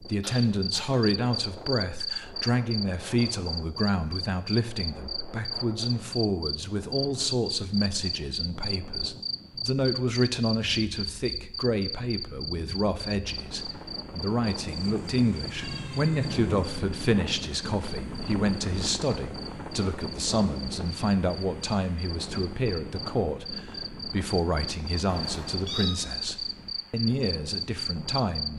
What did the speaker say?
The attendants hurried out of breath, dragging their feet along the ground without lifting them, backwards and forwards with all sorts of messages and papers. The note was written on a sheet of thick grey paper with rough edges. The writing looked English. When Nekhlyudov had finished his coffee, he went to his study to look at the summons and find out what time he was to appear at the court before writing his answer to the princess. 10 years at different times,